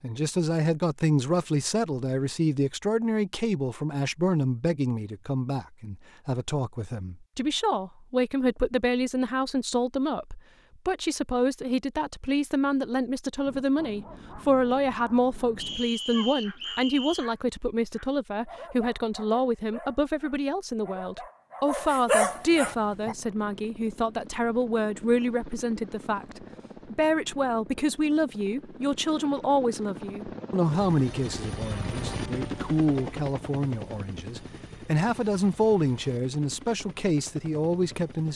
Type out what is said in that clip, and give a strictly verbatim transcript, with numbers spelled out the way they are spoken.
and just as I had got things roughly settled, I received the extraordinary cable from Ashburnham begging me to come back and have a talk with him. To be sure, Wakem had put the Baileys in the house and stalled them up, but she supposed that he did that to please the man that lent Mister Tulliver the money, for a lawyer had more folks to please than one, and he wasn't likely to put Mister Tulliver, who had gone to law with him, above everybody else in the world. "Oh, father, dear father," said Maggie, who thought that terrible word really represented the fact. "Bear it well, because we love you. Your children will always love you." I don't know how many cases of oranges, the great cool California oranges, and half a dozen folding chairs in a special case that he always kept in his